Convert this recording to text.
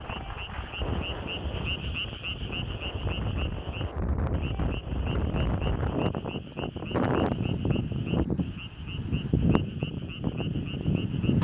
(no speech)